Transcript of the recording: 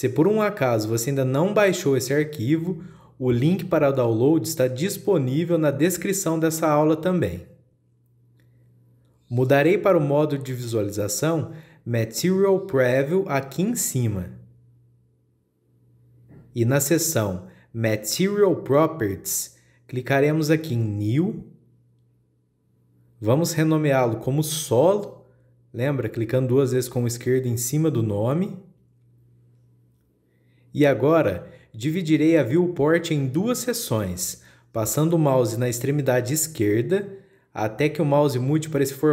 Se por um acaso você ainda não baixou esse arquivo, o link para o download está disponível na descrição dessa aula também. Mudarei para o módulo de visualização Material Preview aqui em cima. E na seção Material Properties, clicaremos aqui em New. Vamos renomeá-lo como solo. Lembra? Clicando 2 vezes com o esquerdo em cima do nome. E agora, dividirei a viewport em 2 seções, passando o mouse na extremidade esquerda, até que o mouse mude para esse formato